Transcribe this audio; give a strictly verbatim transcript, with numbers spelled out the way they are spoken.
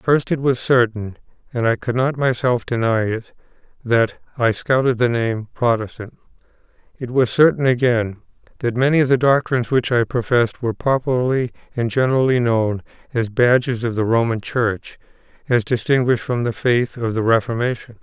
First it was certain, and I could not myself deny it, that I scouted the name Protestant. It was certain again that many of the doctrines which I professed were popularly and generally known as badges of the Roman Church, as distinguished from the faith of the Reformation.